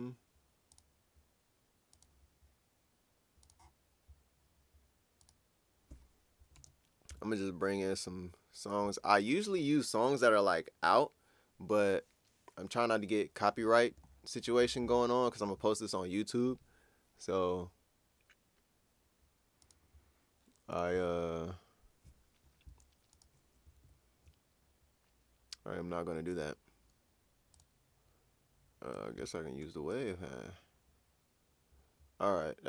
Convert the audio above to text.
I'm gonna just bring in some songs. I usually use songs that are like out, but I'm trying not to get copyright situation going on because I'm gonna post this on YouTube. So I am not gonna do that. I guess I can use the wave. All right.